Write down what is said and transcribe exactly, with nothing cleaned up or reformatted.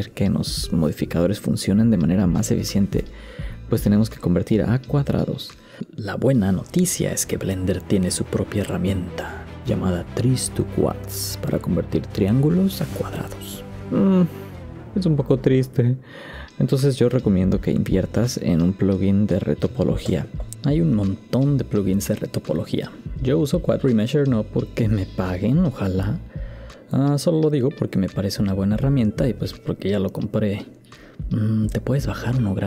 que los modificadores funcionen de manera más eficiente, pues tenemos que convertir a cuadrados. La buena noticia es que Blender tiene su propia herramienta llamada Trees to Quads para convertir triángulos a cuadrados. Mm, es un poco triste. Entonces yo recomiendo que inviertas en un plugin de retopología. Hay un montón de plugins de retopología. Yo uso Quad Remeasure no porque me paguen, ojalá. Uh, solo lo digo porque me parece una buena herramienta y pues porque ya lo compré. Mm, te puedes bajar uno gratis.